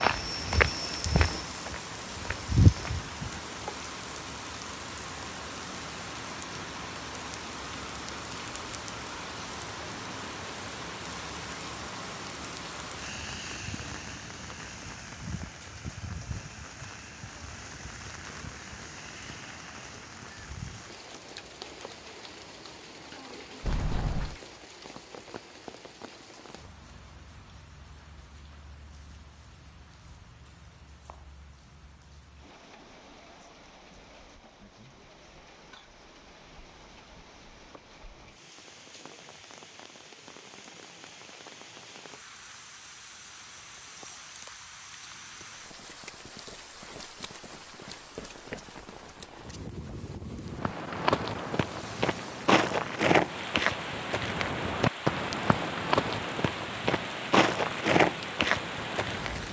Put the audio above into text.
(no speech)